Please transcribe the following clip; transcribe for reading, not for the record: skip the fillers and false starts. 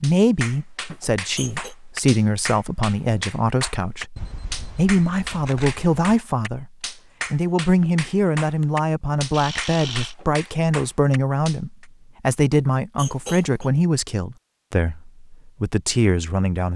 "Maybe," said she, seating herself upon the edge of Otto's couch, "maybe my father will kill thy father, and they will bring him here and let him lie upon a black bed with bright candles burning around him, as they did my Uncle Frederick when he was killed." There, with the tears running down